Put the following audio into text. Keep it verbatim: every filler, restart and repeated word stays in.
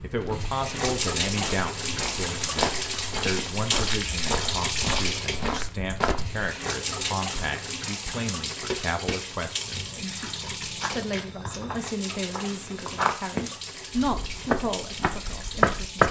If it were possible that any doubt should still exist, there is one provision in the Constitution which stamps the character of the compact too plainly for cavil or question, said Lady Russell, as soon as they were reseated in the carriage. "Not to call at Uppercross in addition